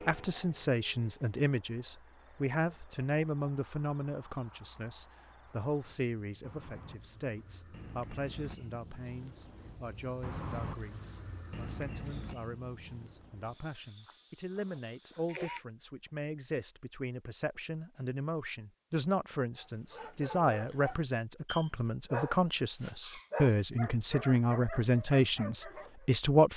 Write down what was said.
After sensations and images, we have, to name among the phenomena of consciousness, the whole series of affective states, our pleasures and our pains, our joys and our griefs, our sentiments, our emotions, and our passions. It eliminates all difference which may exist between a perception and an emotion. Does not, for instance, desire represent a complement of the consciousness? In considering our representations is to what